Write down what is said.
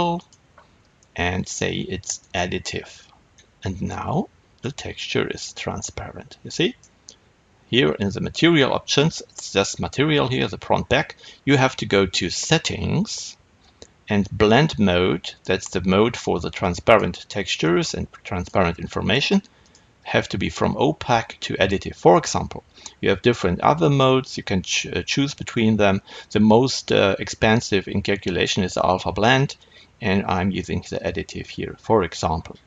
and say it's additive. And now the texture is transparent. You see? Here in the material options, it's just material here, the front back. You have to go to settings and blend mode. That's the mode for the transparent textures and transparent information. Have to be from opaque to additive. For example, you have different other modes. You can choose between them. The most expansive in calculation is the alpha blend, and I'm using the additive here, for example.